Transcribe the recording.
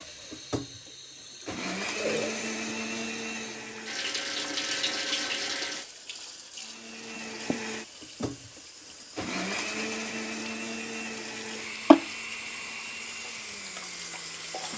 (no speech)